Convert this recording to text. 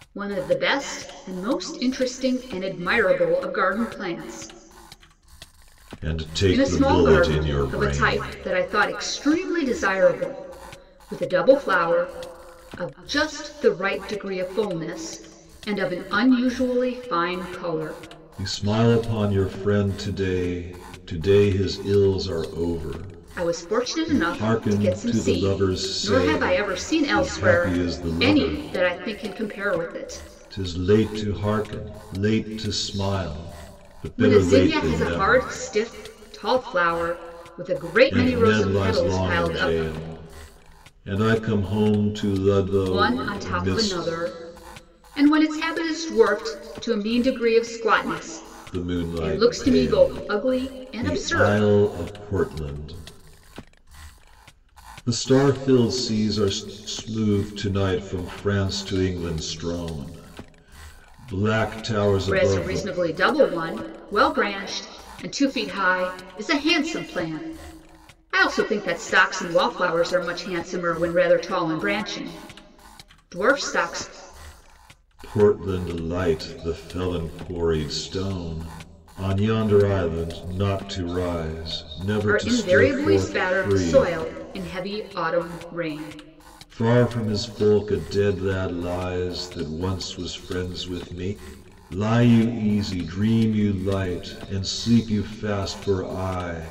one of the best and most interesting and admirable of garden plants. And take the bullet in your brain. Of a type that I thought extremely desirable, with a double flower, of just the right degree of fullness, and of an unusually fine color. You smile upon your friend today. Today his ills are over. I was fortunate enough to get some seed, nor have I ever seen elsewhere any that I think can compare with it. 'Tis late to hearken, late to smile, but better late than never. When a zinnia has a hard, stiff, tall flower, with a great many rows of petals piled up, and I come home to Ludlow one on top of another, and when its habit is dwarfed to a mean degree of squatness, the moonlight it looks to me both ugly and absurd. The Isle of Portland. The star-filled seas are smooth tonight from France to England strown. Black towers above. Whereas a reasonably double one, well-branched, and 2 feet high, is a handsome plant. I also think that stocks and wallflowers are much handsomer when rather tall and branching. Dwarf stocks. Portland light, the felon quarried stone, on yonder island not to rise, never to invariably spattered with soil in heavy autumn rain. Far from his folk a dead lad lies that once was friends with me. Lie you easy, dream you light, and sleep you fast, for I